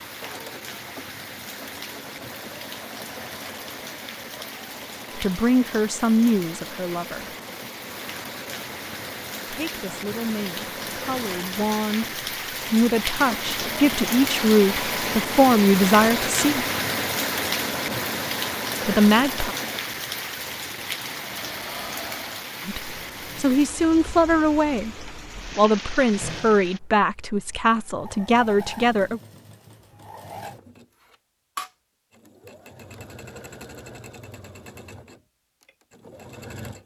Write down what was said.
to bring her some news of her lover. Take this little made colored wand, and with a touch give to each root the form you desire to see. With a magpie, so he soon fluttered away, while the prince hurried back to his castle to gather together